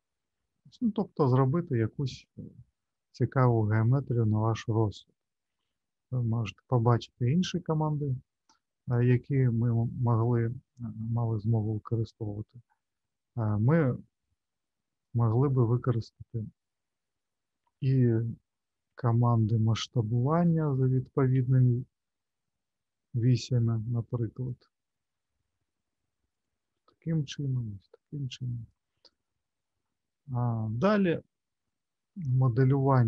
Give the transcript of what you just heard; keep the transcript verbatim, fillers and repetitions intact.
Ну, тобто зробити якусь цікаву геометрію на ваш розсуд. Ви можете побачити інші команди, які ми могли, мали змогу використовувати. Ми могли би використати і команди масштабування за відповідними вісями, наприклад. Таким чином, таким чином. А далі моделювання.